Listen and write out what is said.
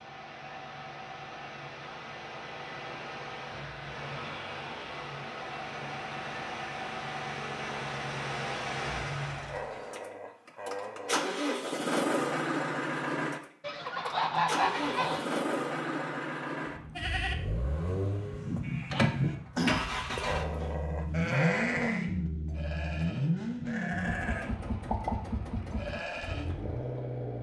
(no speech)